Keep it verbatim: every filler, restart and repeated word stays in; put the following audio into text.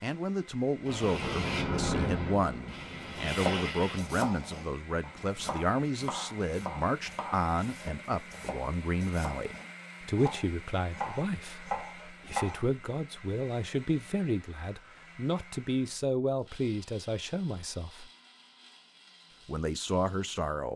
And when the tumult was over, the sea had won, and over the broken remnants of those red cliffs, the armies of Slid marched on and up the warm green valley. To which he replied, Wife, if it were God's will, I should be very glad not to be so well pleased as I show myself. When they saw her sorrow,